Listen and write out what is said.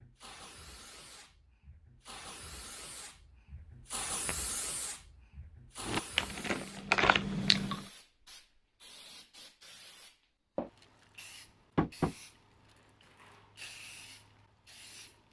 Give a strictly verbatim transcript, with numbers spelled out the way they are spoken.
(no speech)